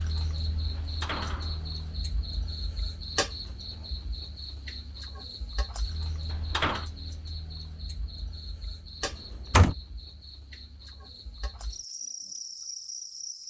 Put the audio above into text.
(no speech)